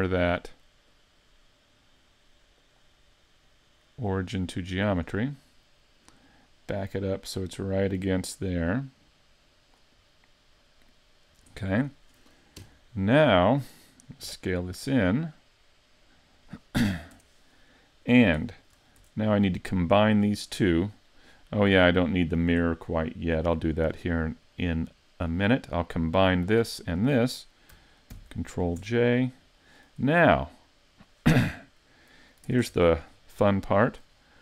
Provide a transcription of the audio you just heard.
that origin to geometry. Back it up so it's right against there. Okay. Now, scale this in. And now I need to combine these two. Oh yeah, I don't need the mirror quite yet. I'll do that here in a minute. I'll combine this and this. Control J. Now, here's the fun part.